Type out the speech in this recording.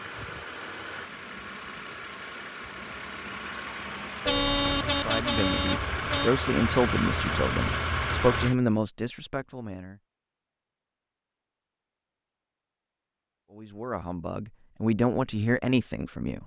Pride and dignity, grossly insulted Mr. Tobin, spoke to him in the most disrespectful manner. Always were a humbug, and we don't want to hear anything from you.